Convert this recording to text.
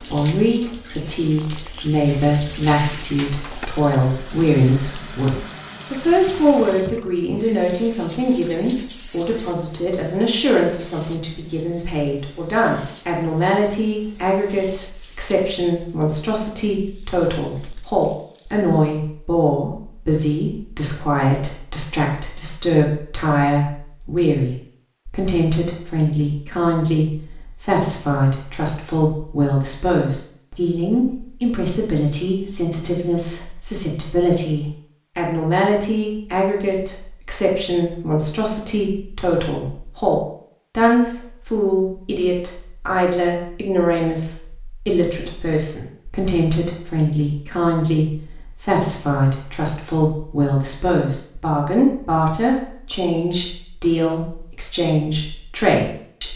ennui, fatigue, labour, lassitude, toil, weariness, work. The first 4 words agree in denoting something given or deposited as an assurance of something to be given, paid, or done. Abnormality, aggregate, exception, monstrosity, total, whole. Annoy, bore, busy, disquiet, distract, disturb, tire, weary. Contented, friendly, kindly, satisfied, trustful, well-disposed. Feeling, impressibility, sensitiveness, susceptibility. Abnormality, aggregate, exception, monstrosity, total, whole. Dunce, fool, idiot, idler, ignoramus, illiterate person. Contented, friendly, kindly, satisfied, trustful, well-disposed. Bargain, barter, change, deal, exchange, trade.